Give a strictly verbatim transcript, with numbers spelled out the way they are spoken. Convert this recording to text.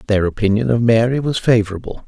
Their opinion of Mary was favourable.